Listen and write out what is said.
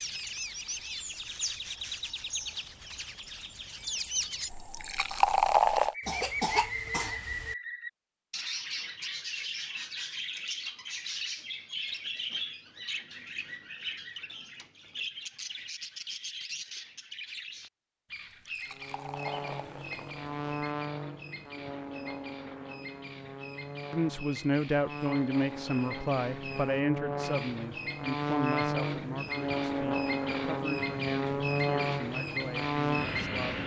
Prudence was no doubt going to make some reply, but I entered suddenly, and flung myself at Marguerite's feet, covering her hands with tears, and wiped away a few minutes' love.